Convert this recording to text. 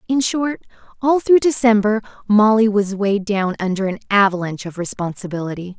In short, all through December, Molly was weighed down under an avalanche of responsibility.